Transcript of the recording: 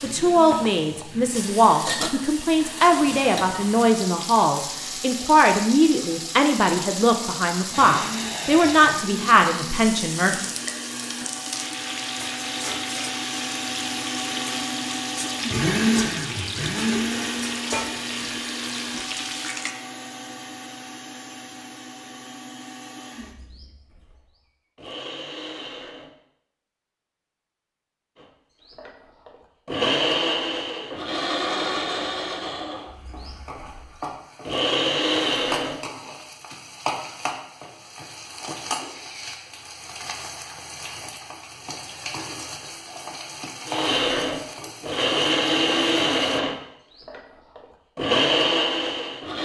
The 2 old maids, Mrs. Walsh, who complained every day about the noise in the halls, inquired immediately if anybody had looked behind the clock. They were not to be had in the pension nursery.